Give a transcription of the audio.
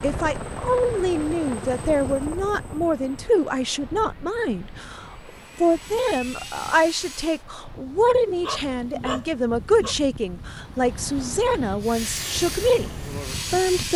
If I only knew that there were not more than 2, I should not mind. For them, I should take 1 in each hand and give them a good shaking, like Susanna once shook me. Burned